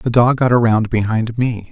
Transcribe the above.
The dog got around behind me.